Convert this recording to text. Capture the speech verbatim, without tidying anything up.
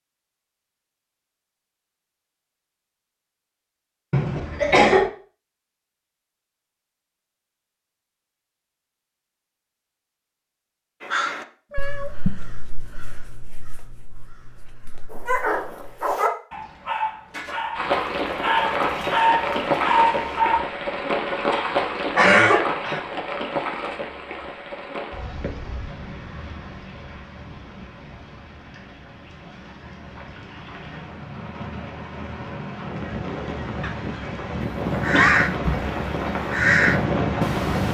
(no speech)